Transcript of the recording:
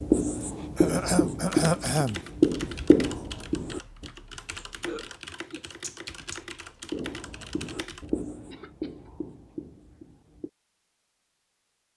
(no speech)